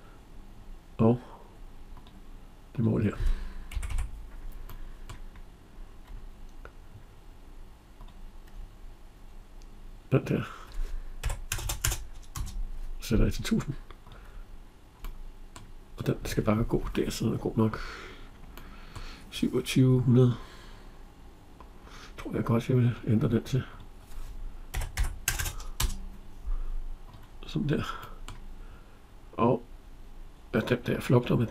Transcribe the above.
Og det mål her. Den der. Sætter jeg til 1000. Og den skal bare gå der, så den er god nok. 2700. Tror jeg godt, jeg vil ændre den til. Sådan der. Og ja, den der flugter med